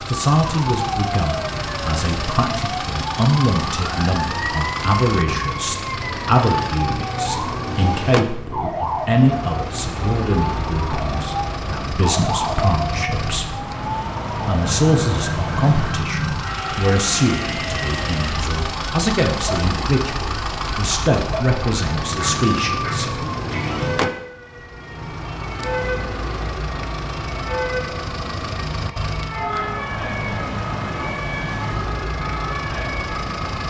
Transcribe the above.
Society was begun as a practically unlimited number of avaricious adult units incapable of any other subordinate groupings than business partnerships, and the sources of competition were assumed to be individual. As against the individual, the state represents the species.